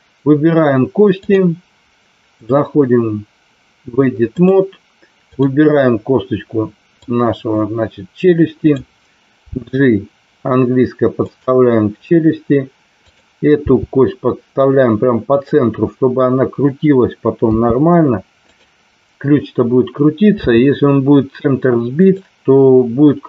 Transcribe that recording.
Выбираем кости. Заходим в Edit Mode. Выбираем косточку нашего, значит, челюсти. G английское подставляем к челюсти. Эту кость подставляем прям по центру, чтобы она крутилась потом нормально. Ключ-то будет крутиться. Если он будет центр сбит, то будет